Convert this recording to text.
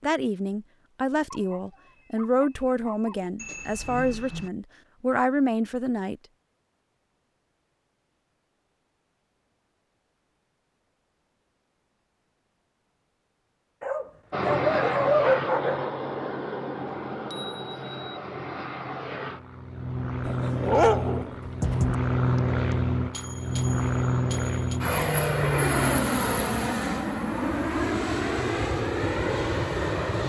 That evening, I left Ewell and rode toward home again, as far as Richmond, where I remained for the night.